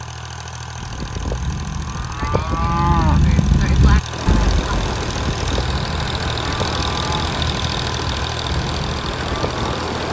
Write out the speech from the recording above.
(no speech)